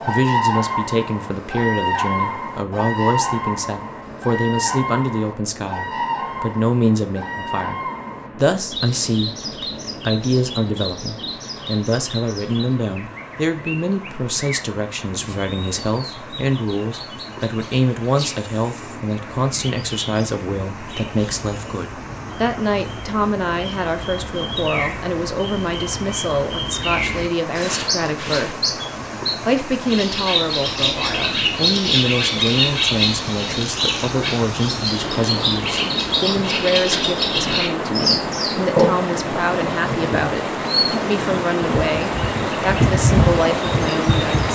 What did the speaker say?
Provisions must be taken for the period of the journey, a rug or a sleeping set, for they must sleep under the open sky, but no means of making a fire. Thus, I see, ideas are developing, and thus have I written them down. There would be many precise directions regarding his health, and rules that would aim at once at health and that constant exercise of will that makes life good. That night Tom and I had our first real quarrel, and it was over my dismissal of the Scotch lady of aristocratic birth. Life became intolerable for a while. Only in the most general terms can I trace the other origins of these present views. Woman's rarest gift was coming to me, and that Tom was proud and happy about it kept me from running away, back to the simple life of my own nights.